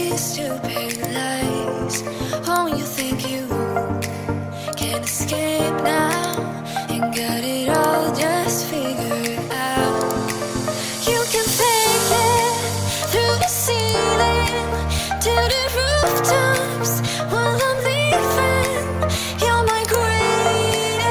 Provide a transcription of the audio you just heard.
Stupid lies. Oh, you think you can escape now and got it all just figured out. You can fake it through the ceiling to the rooftops while I'm leaving. You're my